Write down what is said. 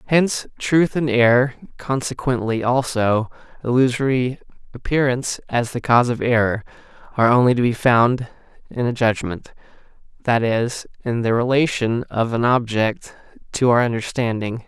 Hence, truth and error, consequently also, illusory appearance as the cause of error, are only to be found in a judgment, that is, in the relation of an object to our understanding,